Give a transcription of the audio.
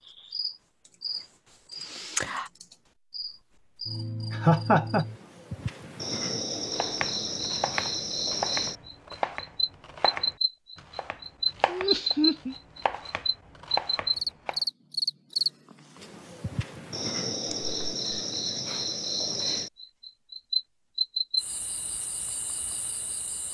(no speech)